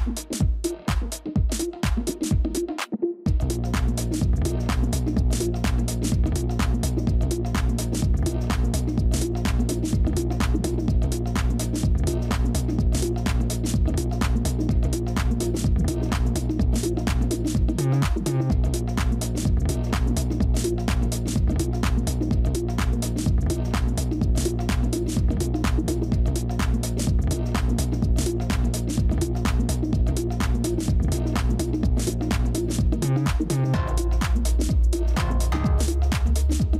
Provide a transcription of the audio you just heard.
(no speech)